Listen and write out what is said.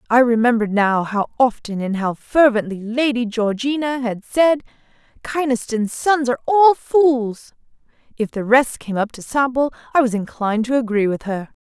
I remembered now how often and how fervently Lady Georgina had said, "Kynaston's sons are all fools." If the rest came up to sample, I was inclined to agree with her.